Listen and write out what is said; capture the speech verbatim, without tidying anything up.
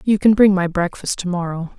You can bring my breakfast tomorrow.